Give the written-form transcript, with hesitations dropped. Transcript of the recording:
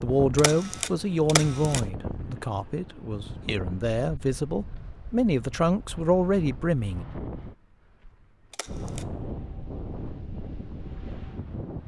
The wardrobe was a yawning void. The carpet was here and there visible. Many of the trunks were already brimming.